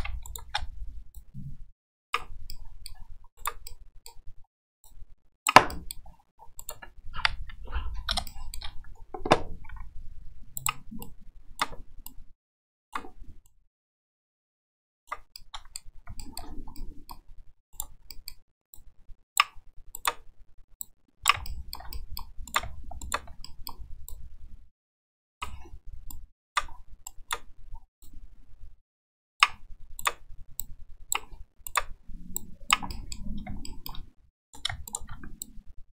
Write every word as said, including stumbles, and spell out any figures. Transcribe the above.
(no speech)